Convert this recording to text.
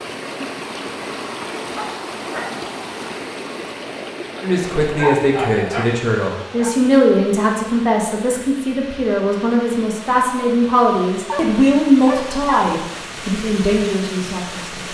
Turn as quickly as they could to the turtle. It was humiliating to have to confess that this conceit of Peter was one of his most fascinating qualities. It will not tie. It will endanger himself.